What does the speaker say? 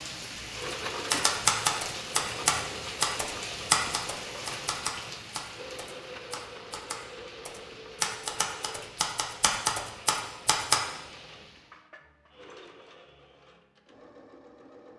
(no speech)